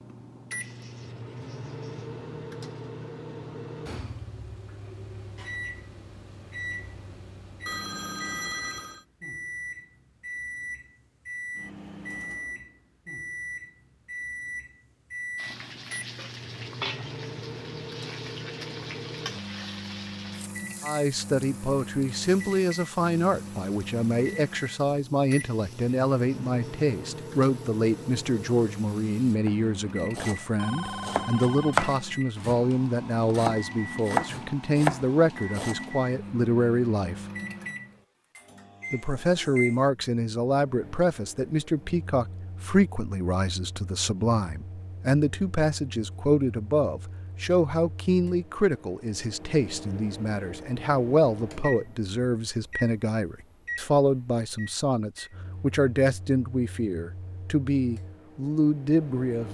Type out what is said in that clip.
I study poetry simply as a fine art by which I may exercise my intellect and elevate my taste, wrote the late Mr. George Maureen many years ago to a friend, and the little posthumous volume that now lies before us contains the record of his quiet literary life. The professor remarks in his elaborate preface that Mr. Peacock frequently rises to the sublime, and the two passages quoted above show how keenly critical is his taste in these matters and how well the poet deserves his panegyric, followed by some sonnets which are destined, we fear, to be ludibria